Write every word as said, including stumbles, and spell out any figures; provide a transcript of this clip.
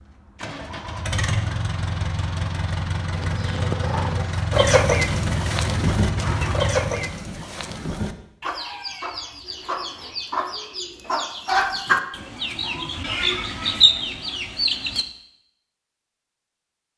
(no speech)